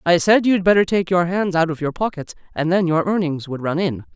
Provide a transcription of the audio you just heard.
I said you'd better take your hands out of your pockets, and then your earnings would run in.